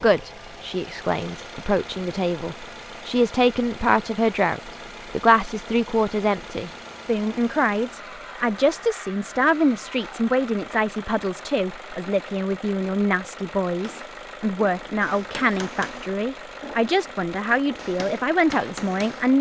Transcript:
"Good," she exclaimed, approaching the table. "She has taken part of her draught. The glass is 3/4 empty." Boonton cried. "I'd just as soon starve in the streets and wade in its icy puddles too, as live here with you and your nasty boys, and work in that old canning factory. I just wonder how you'd feel if I went out this morning and